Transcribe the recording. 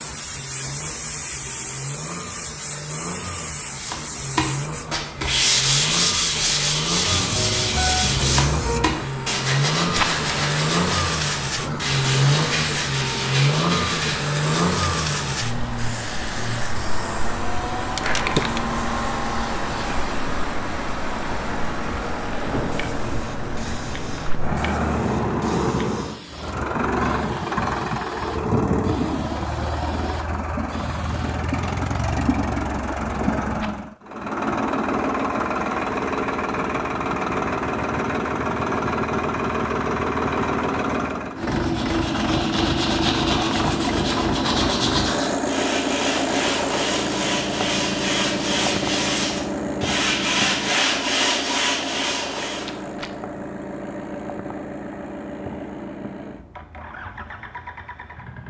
(no speech)